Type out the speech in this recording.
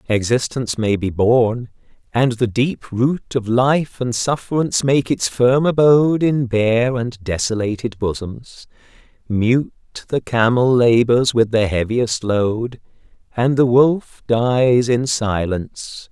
Existence may be born, and the deep root of life and sufferance make its firm abode in bare and desolated bosoms. Mute the camel labours with the heaviest load, and the wolf dies in silence